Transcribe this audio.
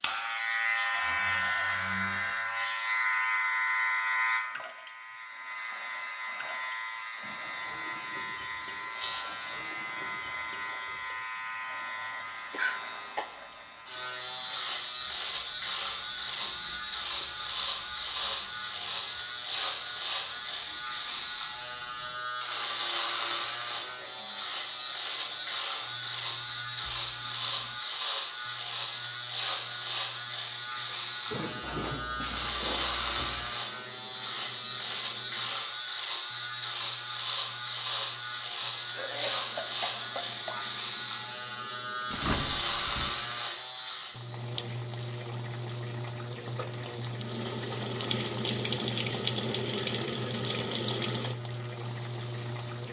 (no speech)